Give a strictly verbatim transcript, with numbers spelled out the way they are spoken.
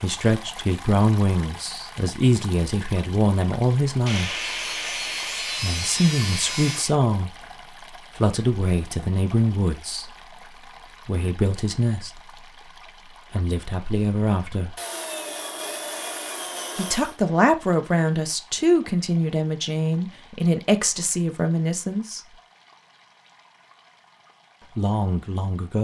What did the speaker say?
He stretched his brown wings as easily as if he had worn them all his life, and singing a sweet song, fluttered away to the neighbouring woods, where he built his nest, and lived happily ever after. He tucked the lap robe round us too, continued Emma Jane, in an ecstasy of reminiscence. Long, long ago,